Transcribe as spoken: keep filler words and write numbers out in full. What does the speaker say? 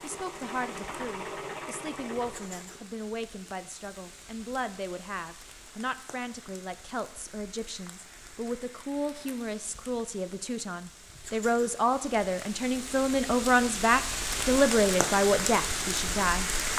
He spoke the heart of the crew. The sleeping wolf in them had been awakened by the struggle, and blood they would have, and not frantically like Celts or Egyptians, but with the cool, humorous cruelty of the Teuton. They rose all together, and turning Philemon over on his back, deliberated by what death he should die.